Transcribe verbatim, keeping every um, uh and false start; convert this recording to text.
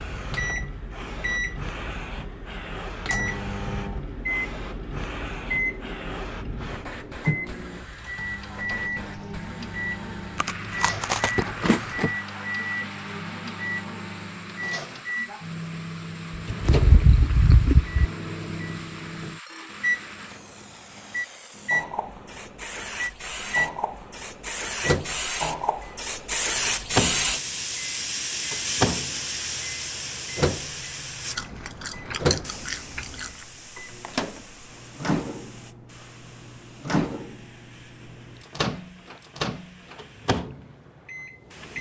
(no speech)